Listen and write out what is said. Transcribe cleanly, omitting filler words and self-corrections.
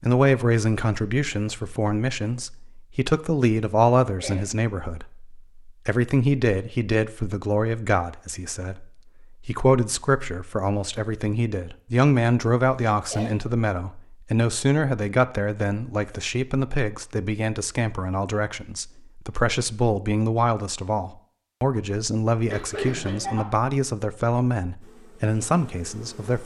In the way of raising contributions for foreign missions, he took the lead of all others in his neighborhood. Everything he did for the glory of God, as he said. He quoted scripture for almost everything he did. The young man drove out the oxen into the meadow, and no sooner had they got there than, like the sheep and the pigs, they began to scamper in all directions, the precious bull being the wildest of all. Mortgages and levy executions on the bodies of their fellow men, and in some cases of their